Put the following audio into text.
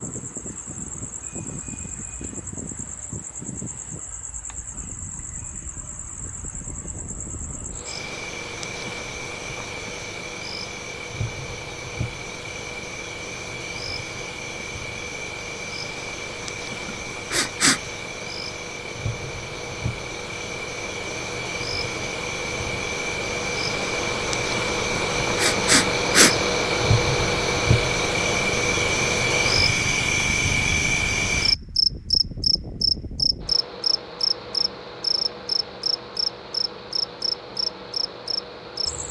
(no speech)